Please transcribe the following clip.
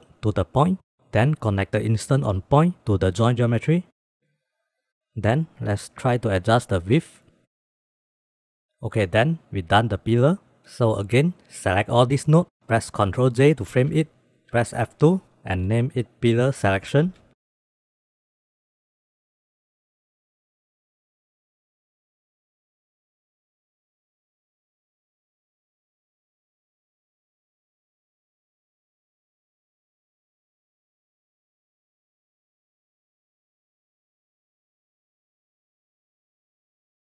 to the point, then connect the instance on point to the joint geometry. Then let's try to adjust the width. Okay, then we done the pillar. So again, select all these nodes, press Ctrl J to frame it, press F2 and name it pillar selection.